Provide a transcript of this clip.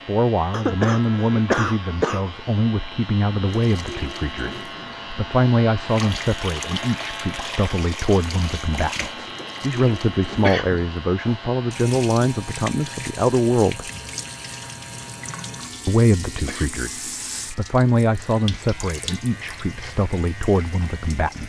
For a while, the man and woman busied themselves only with keeping out of the way of the two creatures, but finally I saw them separate and each creep stealthily toward one of the combatants. These relatively small areas of ocean follow the general lines of the continents of the outer world. The way of the two creatures, but finally I saw them separate and each creep stealthily toward one of the combatants.